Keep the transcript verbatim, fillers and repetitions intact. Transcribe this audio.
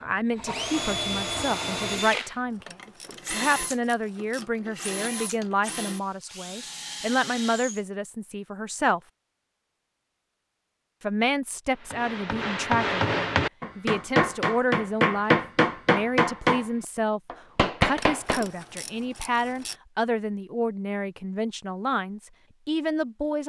I meant to keep her to myself until the right time came. Perhaps in another year bring her here and begin life in a modest way, and let my mother visit us and see for herself. If a man steps out of the beaten track again, if he attempts to order his own life, marry to please himself, or cut his coat after any pattern other than the ordinary conventional lines, even the boys